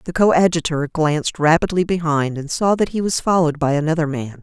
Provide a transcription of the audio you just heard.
The coadjutor glanced rapidly behind and saw that he was followed by another man.